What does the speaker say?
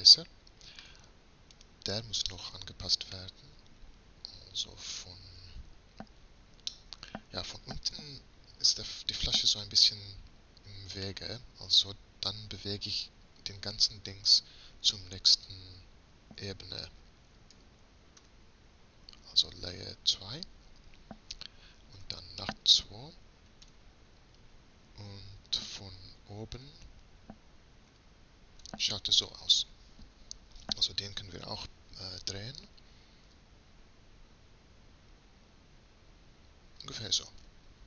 Der muss noch angepasst werden. Also von unten ist die Flasche so ein bisschen im Wege. Also dann bewege ich den ganzen Dings zum nächsten Ebene. Also Layer 2 und dann nach 2 und von oben schaut es so aus. Also den können wir auch drehen. Ungefähr so.